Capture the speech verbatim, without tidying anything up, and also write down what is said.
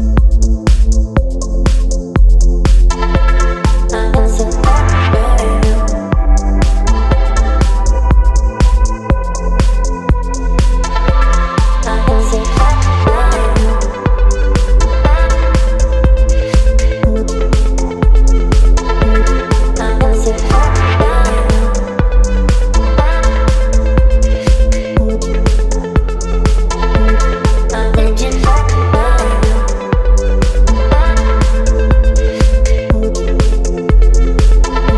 (no speech)